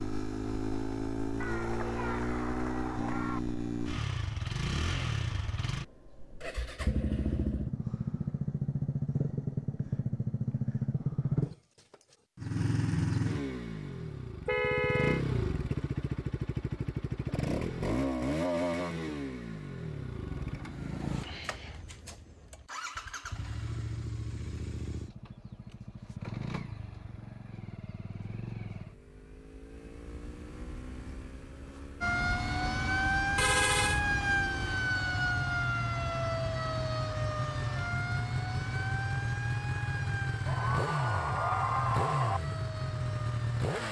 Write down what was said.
(no speech)